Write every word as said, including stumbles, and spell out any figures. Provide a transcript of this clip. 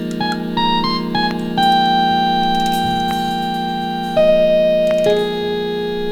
(no speech)